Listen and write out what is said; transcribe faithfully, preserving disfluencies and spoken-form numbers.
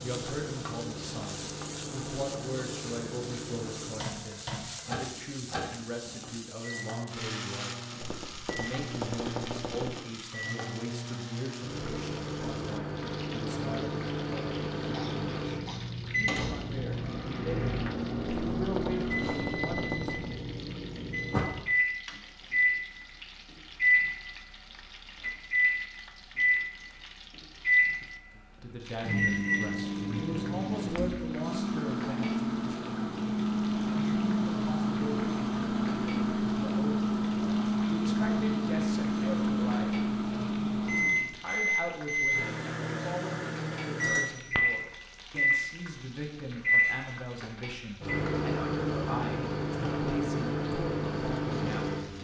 You have heard him called the Son. With what words shall I overthrow his tormentors, and the truth and rectitude of his long buried life, and make him known his old age that he has wasted years of patience upon one, and the smile of his blood. He will not bear, there, we're away from him, what is his name? To the dagger in the breast, he was almost worth the loss of her advantage. Distracted guests and every life, tired out with waiting, fallen into the birds of war, then seized the victim of Annabelle's ambition, and under her eye,